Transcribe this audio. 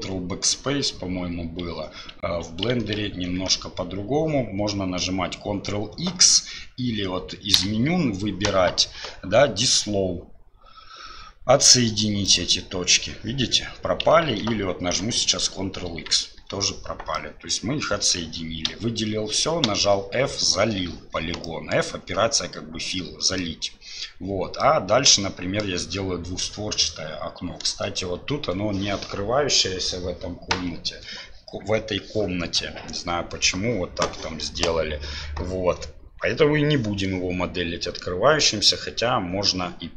Backspace, по-моему, было. В блендере немножко по-другому. Можно нажимать Ctrl-X или вот из меню выбирать, да, Dislow. Отсоединить эти точки. Видите, пропали. Или вот нажму сейчас Ctrl-X. Тоже пропали. То есть мы их отсоединили. Выделил все, нажал F, залил полигон. F операция как бы fill, залить. Вот. А дальше, например, я сделаю двустворчатое окно. Кстати, вот тут оно не открывающееся в этом комнате. В этой комнате. Не знаю почему вот так там сделали. Вот. Поэтому и не будем его моделить открывающимся. Хотя можно и